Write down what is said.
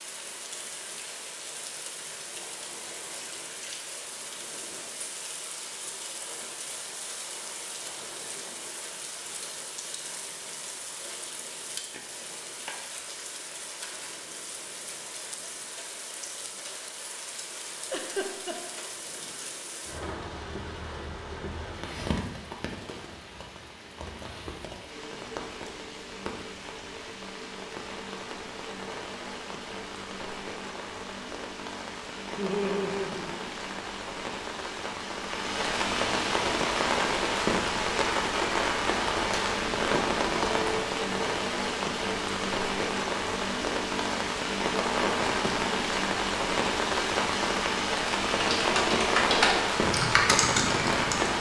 (no speech)